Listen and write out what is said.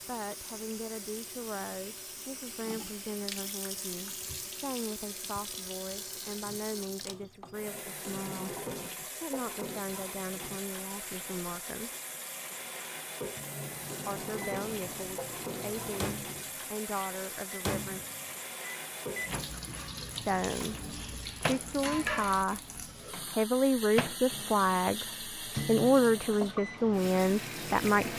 But, having bid adieu to Rose, Mrs. Graham presented her hand to me, saying with a soft voice, and by no means a disagreeable smile, "Let not the sun go down upon your wrath, Mr. Markham." Arthur Bell Nichols, A.D., and daughter of the Reverend Stone. Hastily tie, heavily roofed with flags, in order to resist the winds that might